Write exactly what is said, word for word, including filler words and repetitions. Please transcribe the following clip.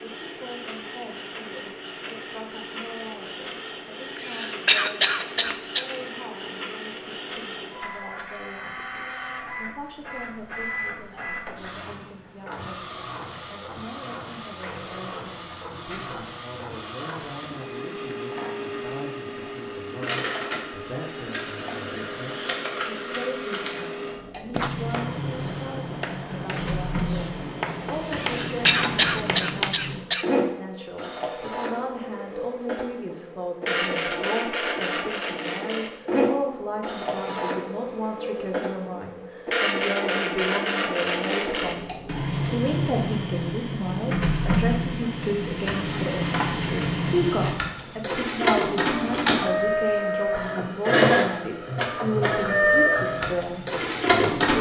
schools and homes seem to be struck up neurology. At this time, the boy worked very hard and raised his speed to survive very well. When Pasha turned her big little head to the face of the young lady, and she never let him have it very Speak up, and speak now with his hand as he came dropping his voice and speak. You will be with this girl.